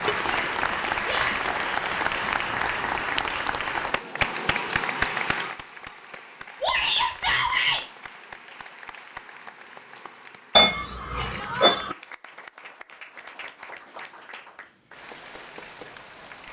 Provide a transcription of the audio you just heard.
(no speech)